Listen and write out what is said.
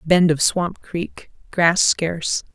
bend of Swamp Creek, grass scarce.